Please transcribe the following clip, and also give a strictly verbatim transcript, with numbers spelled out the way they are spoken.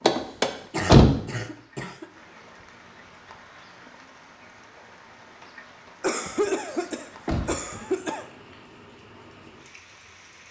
(no speech)